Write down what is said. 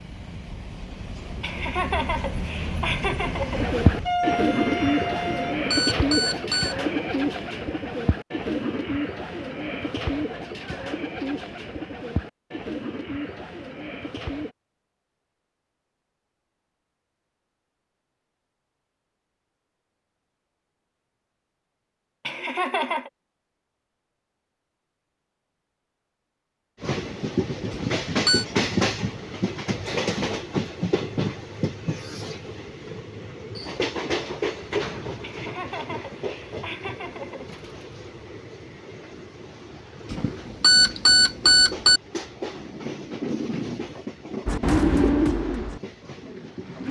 (no speech)